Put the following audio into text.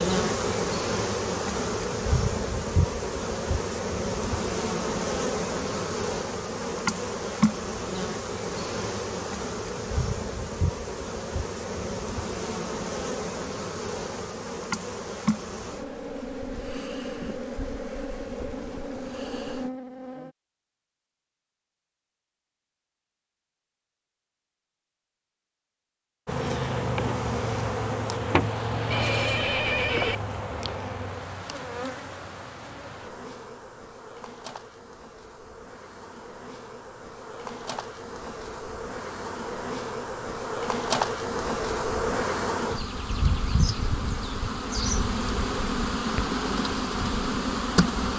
(no speech)